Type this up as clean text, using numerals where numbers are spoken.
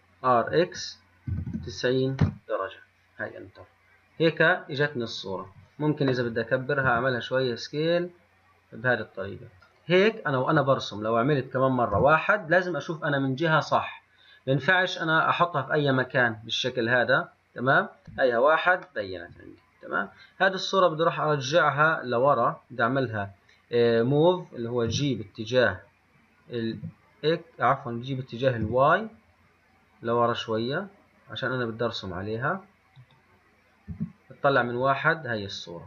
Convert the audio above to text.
RX 90 درجة. هاي انتر. هيك اجتني الصورة. ممكن اذا بدي اكبرها اعملها شوية سكيل بهذه الطريقة. هيك انا وانا برسم لو عملت كمان مرة واحد لازم اشوف انا من جهة صح. ما ينفعش انا احطها في اي مكان بالشكل هذا. تمام. هيها واحد بينت عندي. تمام. هذه الصورة بدي اروح ارجعها لورا. بدي اعملها موف اللي هو جي باتجاه جي باتجاه الواي لورا شوية عشان انا بدي ارسم عليها. اطلع من واحد هاي الصورة.